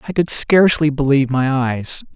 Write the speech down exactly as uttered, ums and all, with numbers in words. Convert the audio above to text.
I could scarcely believe my eyes.